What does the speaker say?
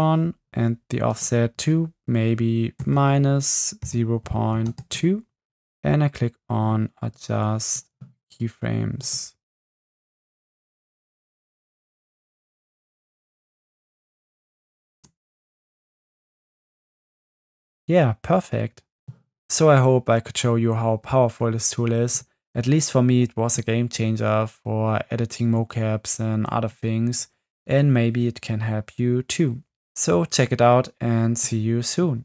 1 and the offset to maybe minus 0.2. And I click on adjust keyframes. Yeah, perfect. So I hope I could show you how powerful this tool is. At least for me, it was a game changer for editing mocaps and other things, and maybe it can help you too. So check it out and see you soon.